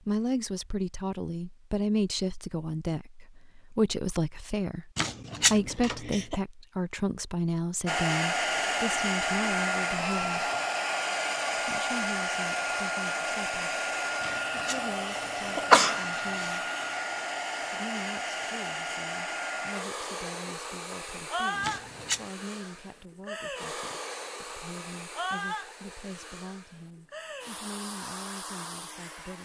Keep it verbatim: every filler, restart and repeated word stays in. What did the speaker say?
My legs was pretty toddly, but I made shift to go on deck, which it was like a fair. I expect they've packed our trunks by now, said Dan. This time tomorrow we'll be home. Not sure how it's like, definitely for supper. It's good way to start on training. But maybe that's true, he said. My hips today must be well pretty thin, for I've made him kept a word with Becky. It paid him as if the place belonged to him, and to me he always enjoyed to fight the bitter.